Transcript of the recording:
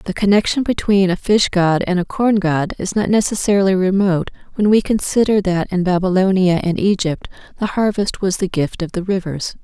The connection between a fish god and a corn god is not necessarily remote when we consider that in Babylonia and Egypt, the harvest was the gift of the rivers.